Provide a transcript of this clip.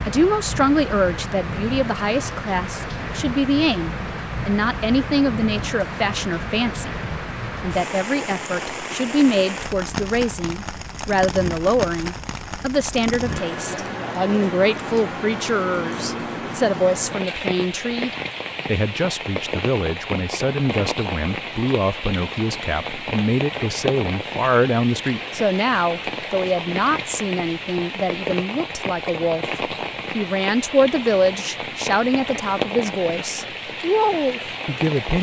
I do most strongly urge that beauty of the highest class should be the aim, and not anything of the nature of fashion or fancy, and that every effort should be made towards the raising, rather than the lowering, of the standard of taste. "Ungrateful creatures," said a voice from the plane tree. They had just reached the village when a sudden gust of wind blew off Pinocchio's cap and made it go sailing far down the street. So now, though he had not seen anything that even looked like a wolf, he ran toward the village, shouting at the top of his voice, "Wolf!"